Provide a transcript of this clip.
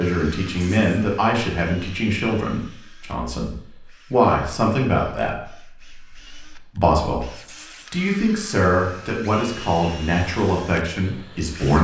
pleasure in teaching men that I should have in teaching children. Johnson. Why, something about that. Boswell. Do you think, sir, that what is called natural affection is born